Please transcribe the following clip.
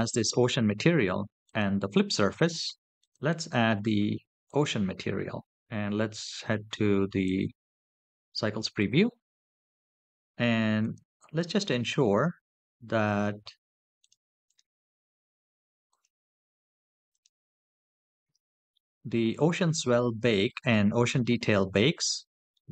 as this ocean material and the flip surface. Let's add the ocean material and let's head to the cycles preview. And let's just ensure that the ocean swell bake and ocean detail bakes